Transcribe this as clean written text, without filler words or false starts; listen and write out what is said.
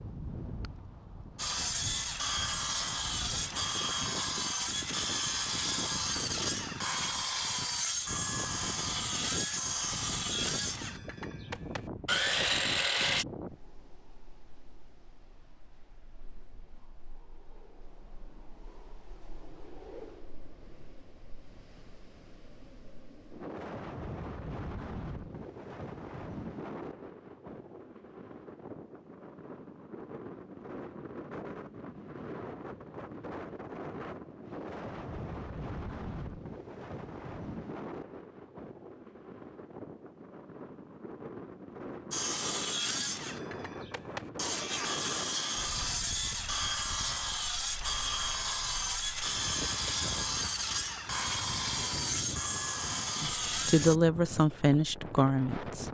To deliver some finished garments.